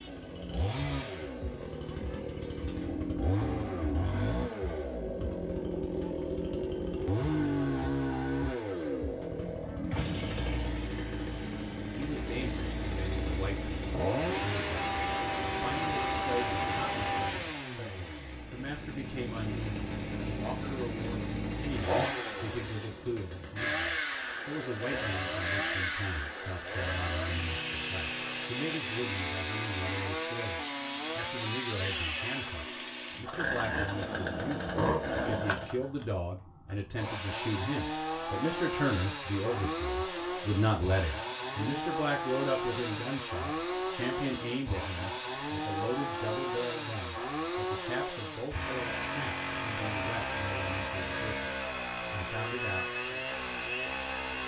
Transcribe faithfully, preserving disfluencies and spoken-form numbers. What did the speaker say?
Became uneasy. Walker rewarded anyone who could get a clue of it. There was a white man in Richland County, South Carolina, who made his living by hunting runaway slaves. After the Negro had been handcuffed, Mister Black wanted to abuse him because he had killed the dog and attempted to shoot him. But Mister Turner, the overseer, would not let him. When Mister Black rode up within gunshot, Champion aimed at him with a loaded double-barrel gun. The caps of both barrels snapped and gone left and around his person. I found it out.